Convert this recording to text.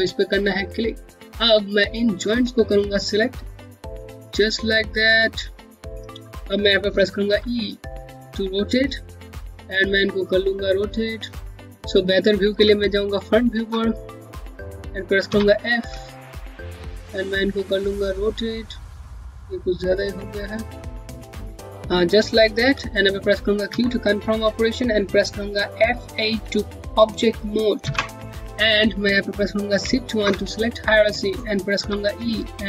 इस पे करना है क्लिक। अब मैं इन जॉइंट्स को करूंगा सिलेक्ट जस्ट लाइक दैट। अब मैं यहाँ पे प्रेस करूंगा ई टू रोटेट एंड मैं इनको कर लूंगा रोटेट। सो बेहतर व्यू के लिए मैं जाऊंगा फ्रंट व्यू पर एंड प्रेस करूंगा एफ एंड मैं इनको कर लूंगा रोटेट। ये कुछ ज्यादा ही हो गया है, जस्ट लाइक दैट। एंड मैं प्रेस करूंगा Q to confirm operation and press करूंगा F8 to object mode and मैं यहाँ पे प्रेस करूंगा Shift 1 to select hierarchy and press करूंगा E